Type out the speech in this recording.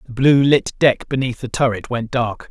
The blue-lit deck beneath the turret went dark.